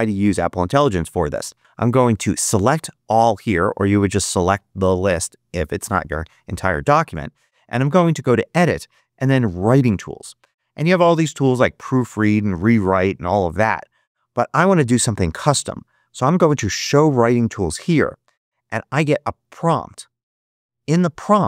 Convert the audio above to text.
to use Apple Intelligence for this. I'm going to select all here, or you would just select the list if it's not your entire document. And I'm going to go to Edit and then Writing Tools. And you have all these tools like proofread and rewrite and all of that. But I want to do something custom. So I'm going to Show Writing Tools here. And I get a prompt. In the prompt,